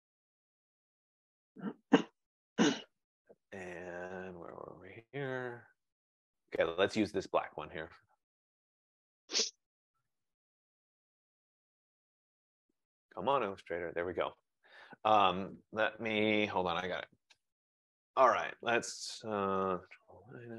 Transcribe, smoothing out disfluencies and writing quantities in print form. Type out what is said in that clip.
And where were we here? Okay, let's use this black one here. Come on, Illustrator. There we go. Let me, hold on, I got it. All right, let's,